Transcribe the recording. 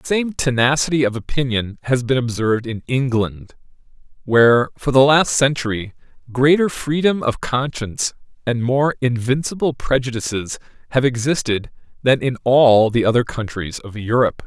Same tenacity of opinion has been observed in England, where, for the last century, greater freedom of conscience and more invincible prejudices have existed than in all the other countries of Europe.